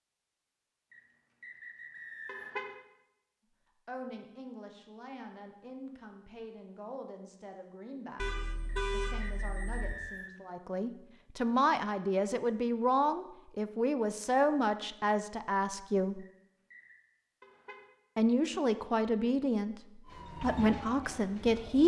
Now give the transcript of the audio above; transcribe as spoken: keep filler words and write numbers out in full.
Owning English land and income paid in gold instead of greenbacks, the same as our nugget seems likely. To my ideas, it would be wrong if we was so much as to ask you. And usually quite obedient. But when oxen get heated,